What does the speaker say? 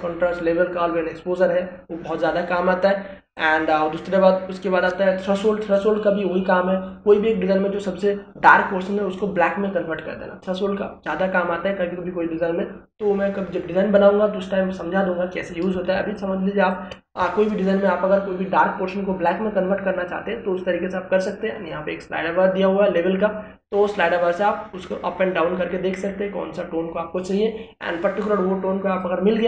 Contrast level का ऑलवेन exposure है वो बहुत ज़्यादा काम आता है। एंड दूसरे बात उसके बाद आता है थ्रेशोल्ड। थ्रेशोल्ड का भी वही काम है, कोई भी एक डिज़ाइन में जो सबसे डार्क पोर्शन है उसको ब्लैक में कन्वर्ट कर देना। थ्रेशोल्ड का ज़्यादा काम आता है कभी कभी कोई डिज़ाइन में, तो मैं कभी जब डिज़ाइन बनाऊंगा तो उस टाइम समझा दूंगा कैसे यूज़ होता है। अभी समझ लीजिए आप कोई भी डिज़ाइन में आप अगर कोई भी डार्क पोर्शन को ब्लैक में कन्वर्ट करना चाहते हैं तो उस तरीके से आप कर सकते हैं। यहाँ पे एक स्लाइडर बार दिया हुआ है लेवल का, तो स्लाइडर बार से आप उसको अप एंड डाउन करके देख सकते हैं कौन सा टोन को आपको चाहिए। एंड पर्टिकुलर वो टोन को आप अगर मिल गया